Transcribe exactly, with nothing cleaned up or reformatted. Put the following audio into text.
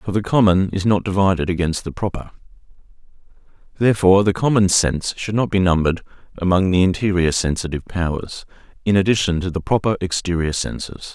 for the common is not divided against the proper. Therefore, the common sense should not be numbered among the interior sensitive powers, in addition to the proper exterior senses.